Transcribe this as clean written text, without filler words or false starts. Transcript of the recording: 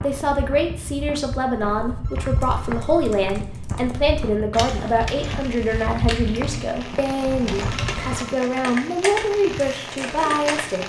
They saw the great cedars of Lebanon, which were brought from the Holy Land and planted in the garden about 800 or 900 years ago. And as we go around, the mulberry bush to buy a stick.